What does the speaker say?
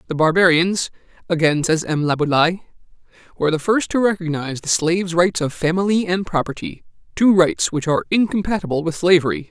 The barbarians, again says M. Laboulaye, were the first to recognize the slave's rights of family and property, two rights which are incompatible with slavery.